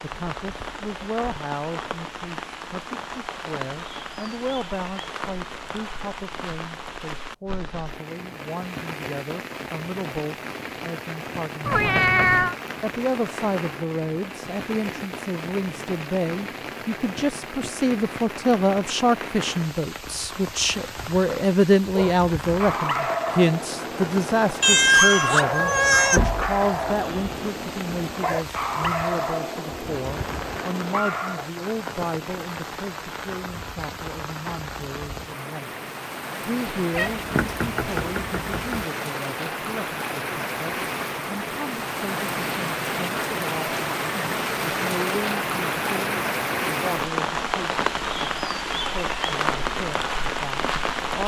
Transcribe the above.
The compass was well housed in a case perfectly square, and well balanced by 2 copper frames placed horizontally, one in the other, on little bolts as in cardinal. At the other side of the roads, at the entrance of Ringstead Bay, you could just perceive the flotilla of shark fishing boats, which were evidently out of their reckoning. Hence, the disastrous cold weather, which caused that winter to be noted as memorable to the fore, on the margin of the old Bible in the Presbyterian chapel of the monasteries in London. Through here, the two colleagues of the English level collected the subject and conversated with them about with no wind to the water of the coast,